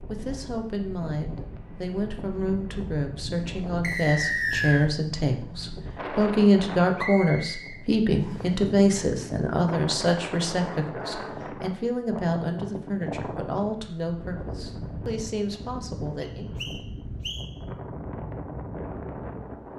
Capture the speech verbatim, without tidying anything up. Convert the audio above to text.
With this hope in mind, they went from room to room, searching on desks, chairs, and tables, poking into dark corners, peeping into vases and other such receptacles, and feeling about under the furniture, but all to no purpose. It seems possible that